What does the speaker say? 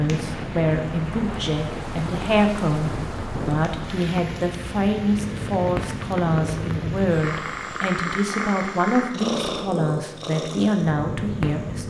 wear a bootjack and a hair comb, but he had the finest false collars in the world, and it is about one of these collars that we are now to hear a